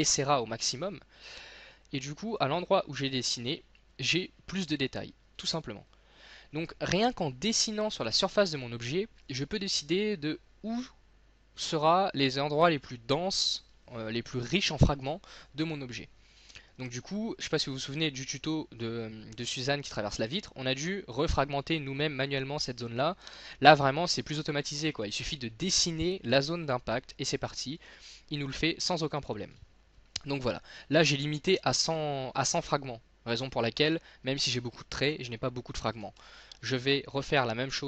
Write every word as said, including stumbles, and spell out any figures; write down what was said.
essaiera au maximum. Et du coup, à l'endroit où j'ai dessiné, j'ai plus de détails, tout simplement. Donc rien qu'en dessinant sur la surface de mon objet, je peux décider de où seront les endroits les plus denses, euh, les plus riches en fragments de mon objet. Donc du coup, je ne sais pas si vous vous souvenez du tuto de, de Suzanne qui traverse la vitre, on a dû refragmenter nous-mêmes manuellement cette zone-là. Là vraiment c'est plus automatisé, quoi. Il suffit de dessiner la zone d'impact et c'est parti. Il nous le fait sans aucun problème. Donc voilà, là j'ai limité à cent, à cent fragments. Raison pour laquelle, même si j'ai beaucoup de traits, je n'ai pas beaucoup de fragments. Je vais refaire la même chose